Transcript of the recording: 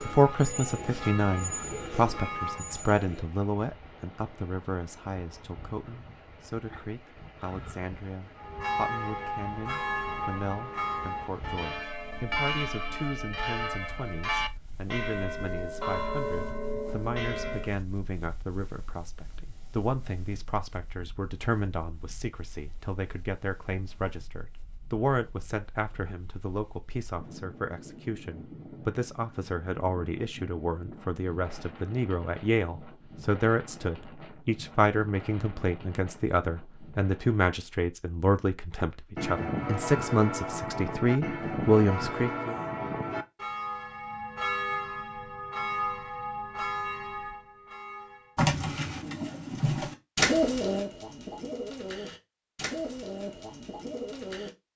Before Christmas of '59, prospectors had spread into Lillooet and up the river as high as Chilcotin, Soda Creek, Alexandria, Cottonwood Canyon, Grinnell, and Fort George. In parties of 2s and 10s and 20s, and even as many as 500, the miners began moving up the river prospecting. The one thing these prospectors were determined on was secrecy till they could get their claims registered. The warrant was sent after him to the local peace officer for execution, but this officer had already issued a warrant for the arrest of the negro at Yale, so there it stood, each fighter making complaint against the other, and the two magistrates in lordly contempt of each other. In 6 months of '63, Williams Creek